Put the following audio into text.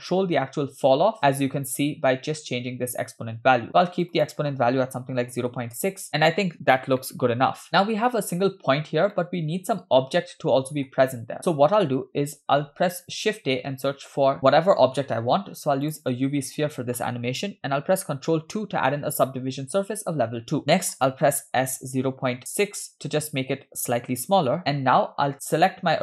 control the actual fall off, as you can see, by just changing this exponent value. So I'll keep the exponent value at something like 0.6, and I think that looks good enough. Now we have a single point here, but we need some object to also be present there. So what I'll do is I'll press Shift A and search for whatever object I want. So I'll use a UV sphere for this animation, and I'll press Ctrl 2 to add in a subdivision surface of level 2. Next, I'll press S0.6 to just make it slightly smaller, and now I'll select my